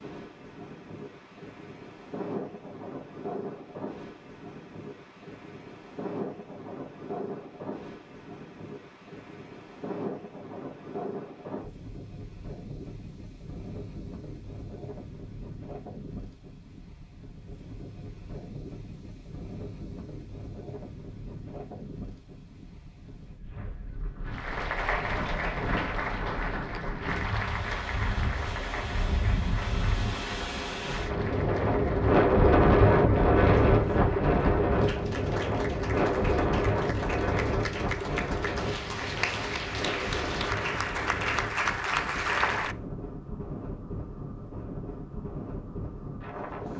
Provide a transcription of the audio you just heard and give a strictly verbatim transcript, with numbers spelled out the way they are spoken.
(no speech)